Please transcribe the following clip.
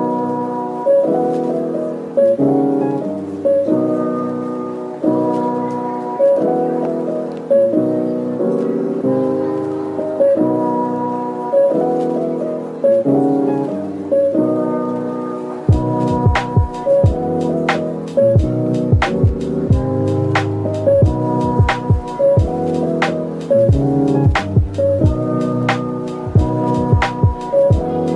(no speech)